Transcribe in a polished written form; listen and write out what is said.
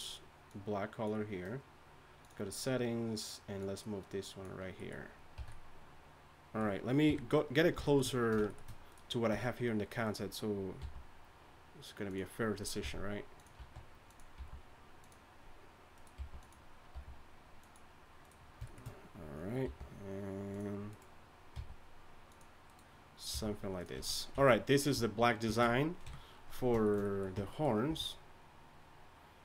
black color here. Go to settings and let's move this one right here. All right, let me go get it closer to what I have here in the concept, so it's gonna be a fair decision, right? All right, and something like this. All right, this is the black design for the horns.